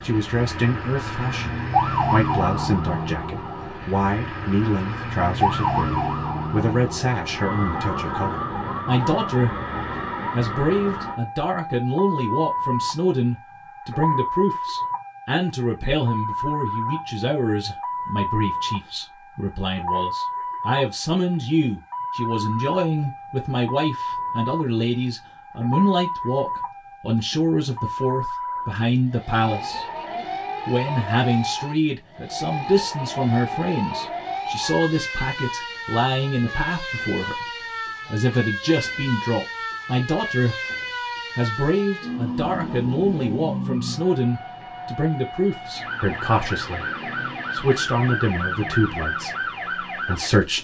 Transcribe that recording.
She was dressed in Earth fashion, white blouse and dark jacket, wide, knee-length trousers of grey, with a red sash her only touch of colour. My daughter has braved a dark and lonely walk from Snowdon to bring the proofs, and to repel him before he reaches ours, my brave chiefs, replied Wallace. I have summoned you. She was enjoying, with my wife and other ladies, a moonlight walk on the shores of the Forth behind the palace, when, having strayed at some distance from her friends, she saw this packet lying in the path before her, as if it had just been dropped. My daughter has braved a dark and lonely walk from Snowdon to bring the proofs. Read cautiously, switched on the dimmer of the tube lights, and searched